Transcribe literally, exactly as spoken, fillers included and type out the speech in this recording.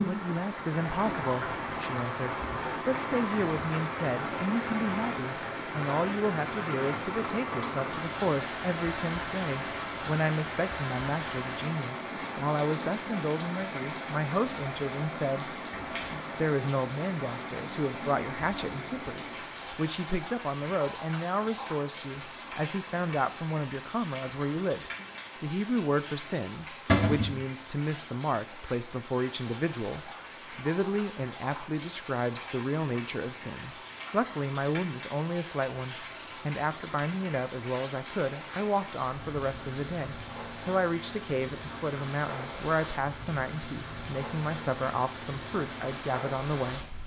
"What you ask is impossible," she answered. "But stay here with me instead, and we can be happy, and all you will have to do is to betake yourself to the forest every tenth day, when I am expecting my master the genius." While I was thus indulging my grief, my host entered and said, "There is an old man downstairs who has brought your hatchet and slippers, which he picked up on the road, and now restores to you, as he found out from one of your comrades where you lived." The Hebrew word for sin, which means to miss the mark placed before each individual, vividly and aptly describes the real nature of sin. Luckily my wound was only a slight one, and after binding it up as well as I could, I walked on for the rest of the day, till I reached a cave at the foot of a mountain, where I passed the night in peace, making my supper off some fruits I had gathered on the way.